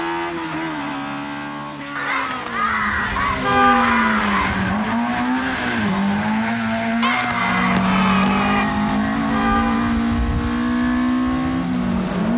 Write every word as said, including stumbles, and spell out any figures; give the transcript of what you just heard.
(no speech)